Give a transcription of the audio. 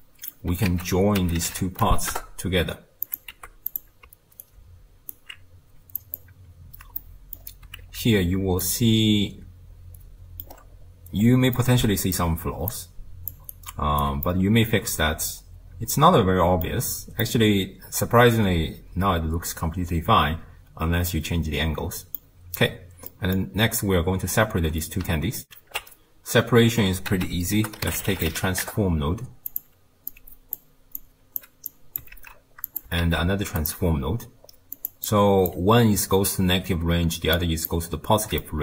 we can join these two parts together. Here you will see, you may potentially see some flaws, but you may fix that. It's not very obvious. Actually, surprisingly, now it looks completely fine unless you change the angles. Okay, and then next we are going to separate these two candies. Separation is pretty easy. Let's take a transform node and another transform node. So one is goes to negative range, the other is goes to the positive range.